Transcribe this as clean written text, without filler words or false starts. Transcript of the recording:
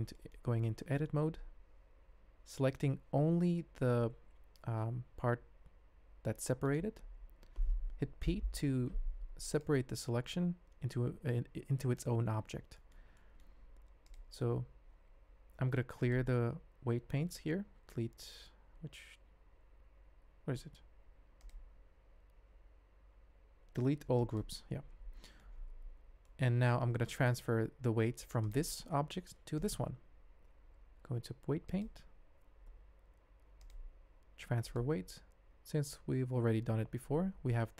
going into edit mode, selecting only the part that's separated. Hit P to separate the selection into its own object. So I'm going to clear the weight paints here. Delete, where is it? Delete all groups, yeah. And now I'm going to transfer the weights from this object to this one. Go into weight paint, transfer weights. Since we've already done it before, we have